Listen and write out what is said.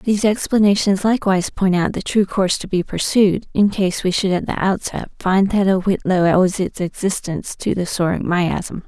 These explanations likewise point out the true course to be pursued, in case we should at the outset find that a Whitlow owes its existence to the Sorach miasm.